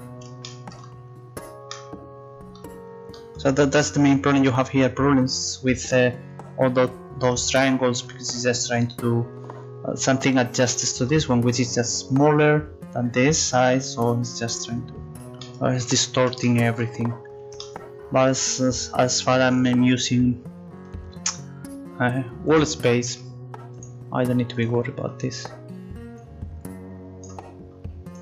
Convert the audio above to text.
So that's the main problem you have here, problems with all those triangles, because it's just trying to do something adjusted to this one, which is just smaller than this size, so it's just trying to it's distorting everything. But as far as I'm using wall space, I don't need to be worried about this.